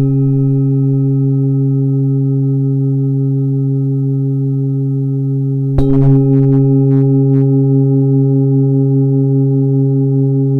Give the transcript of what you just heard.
(no speech)